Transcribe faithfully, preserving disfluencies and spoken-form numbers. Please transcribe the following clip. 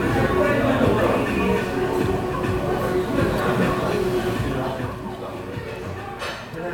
(no speech)